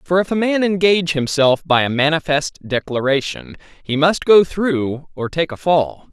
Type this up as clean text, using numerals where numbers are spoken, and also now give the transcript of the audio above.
For if a man engage himself by a manifest declaration, he must go through or take a fall.